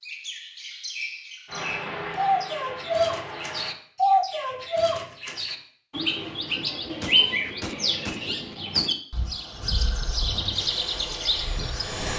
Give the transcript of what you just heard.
(no speech)